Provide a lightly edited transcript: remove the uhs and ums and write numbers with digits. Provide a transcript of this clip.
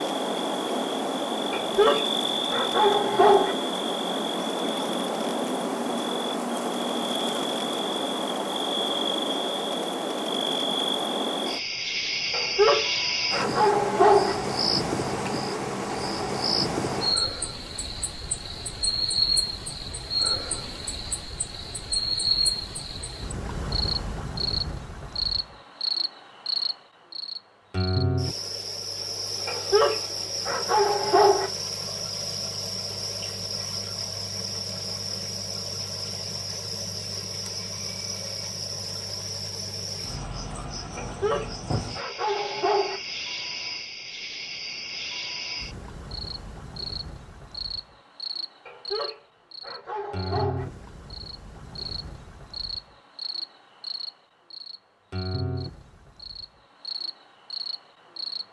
(no speech)